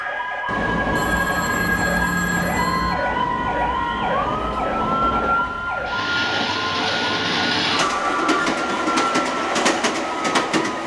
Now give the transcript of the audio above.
(no speech)